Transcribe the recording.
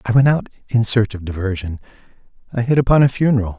I went out in search of diversion. I hit upon a funeral.